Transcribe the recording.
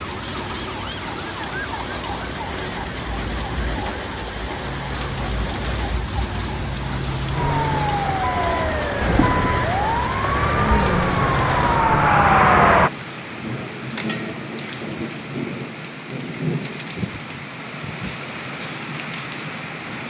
(no speech)